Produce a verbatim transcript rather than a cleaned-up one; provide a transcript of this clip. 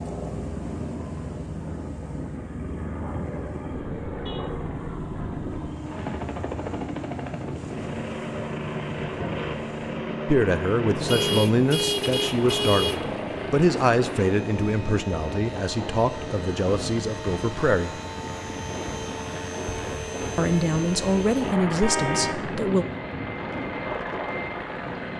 Peered at her with such loneliness that she was startled, but his eyes faded into impersonality as he talked of the jealousies of Gopher Prairie. Are endowments already in existence that will